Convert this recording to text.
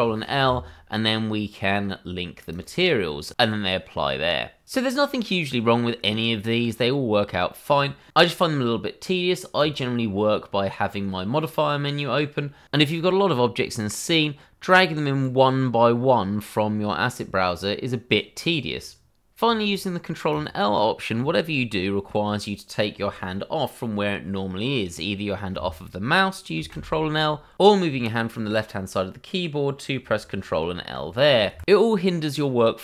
Ctrl and L, and then we can link the materials, and then they apply there. So there's nothing hugely wrong with any of these, they all work out fine. I just find them a little bit tedious. I generally work by having my modifier menu open, and if you've got a lot of objects in a scene, dragging them in one by one from your asset browser is a bit tedious. Finally, using the Ctrl and L option, whatever you do requires you to take your hand off from where it normally is, either your hand off of the mouse to use Ctrl and L, or moving your hand from the left hand side of the keyboard to press Ctrl and L there. It all hinders your work